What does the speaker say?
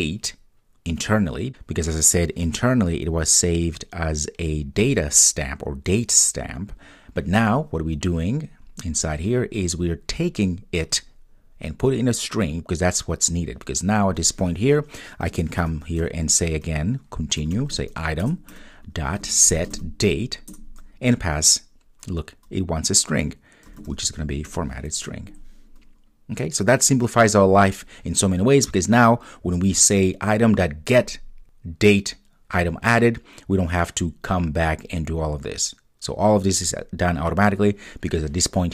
8 internally, because as I said, internally it was saved as a data stamp or date stamp. But now what are we doing inside here is we are taking it and put it in a string, because that's what's needed. Because now at this point here, I can come here and say again, continue, say item dot set date, and pass, look, it wants a string, which is going to be formatted string. Okay, so that simplifies our life in so many ways, because now when we say item.get date item added, we don't have to come back and do all of this. So all of this is done automatically, because at this point